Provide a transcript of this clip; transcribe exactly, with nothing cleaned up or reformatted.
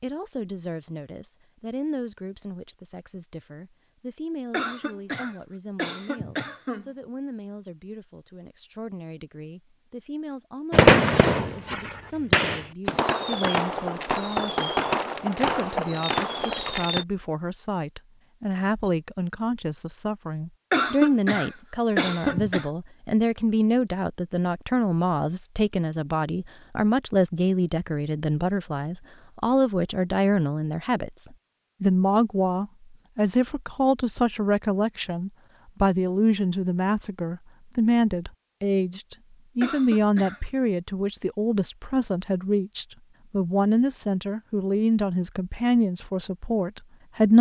It also deserves notice that in those groups in which the sexes differ, the females usually somewhat resemble the males, so that when the males are beautiful to an extraordinary degree, the females almost exhibit some degree of beauty. She lay in a sort of paralysis, indifferent to the objects which crowded before her sight, and happily unconscious of suffering. During the night, colours are not visible, and there can be no doubt that the nocturnal moths, taken as a body, are much less gaily decorated than butterflies, all of which are diurnal in their habits. Then Magua, as if recalled to such a recollection by the allusion to the massacre, demanded, aged, even beyond that period to which the oldest present had reached, but one in the centre who leaned on his companions for support, had